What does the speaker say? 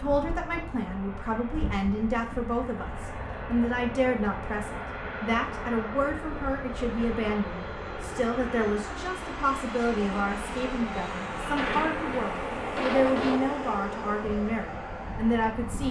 I told her that my plan would probably end in death for both of us, and that I dared not press it, that at a word from her it should be abandoned, still that there was just a possibility of our escaping together to some part of the world where there would be no bar to our getting married, and that I could see